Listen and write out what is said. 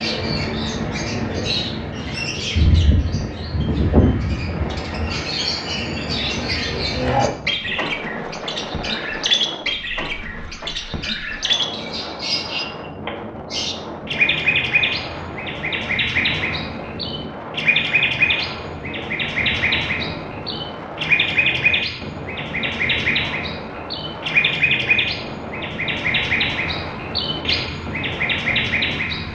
(no speech)